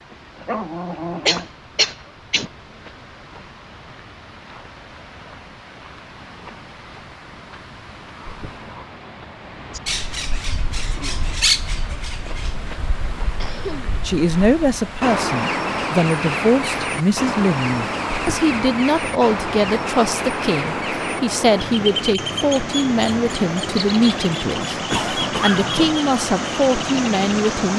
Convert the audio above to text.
She is no less a person than a divorced Mrs. Linley. As he did not altogether trust the king, he said he would take 14 men with him to the meeting place, and the king must have 14 men with him